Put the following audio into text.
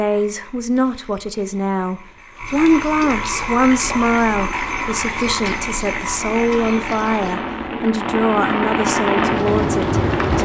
days was not what it is now. One glance, one smile, was sufficient to set the soul on fire, and draw another soul towards it,